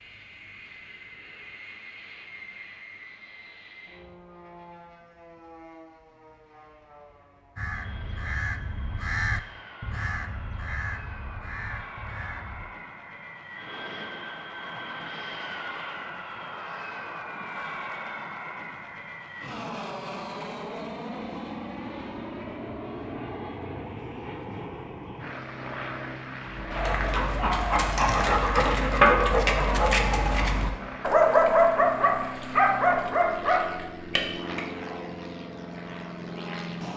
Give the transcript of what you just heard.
(no speech)